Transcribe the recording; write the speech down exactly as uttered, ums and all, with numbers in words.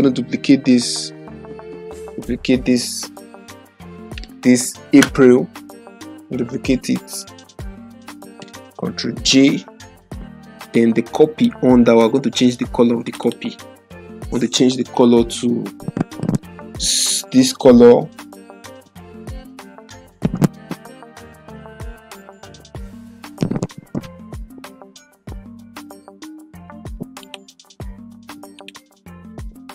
I'm going to duplicate this duplicate this this April, duplicate it, Control J, then the copy under. We're going to change the color of the copy. I'm going to change the color to this color,